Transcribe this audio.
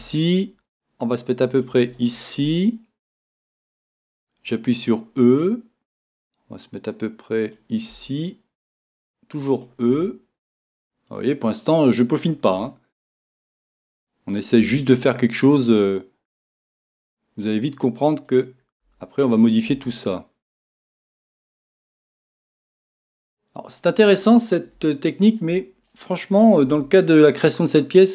Ici, on va se mettre à peu près ici. J'appuie sur E. On va se mettre à peu près ici. Toujours E. Vous voyez, pour l'instant, je peaufine pas. Hein. On essaie juste de faire quelque chose. Vous allez vite comprendre que après, on va modifier tout ça. C'est intéressant cette technique, mais franchement, dans le cas de la création de cette pièce,